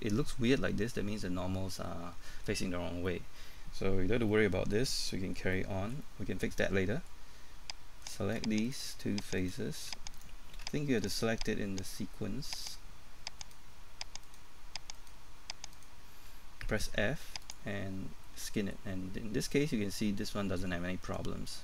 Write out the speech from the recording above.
it looks weird like this, that means the normals are facing the wrong way. So you don't have to worry about this, we can carry on, we can fix that later. Select these two faces. I think you have to select it in the sequence. Press F and skin it, and in this case you can see this one doesn't have any problems.